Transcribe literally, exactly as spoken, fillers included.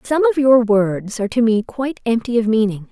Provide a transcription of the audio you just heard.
Some of your words are to me quite empty of meaning.